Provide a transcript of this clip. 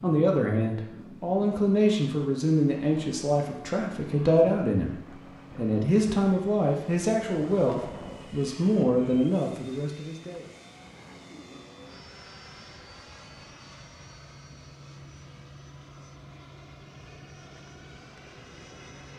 On the other hand, all inclination for resuming the anxious life of traffic had died out in him, and at his time of life, his actual wealth was more than enough for the rest of his days.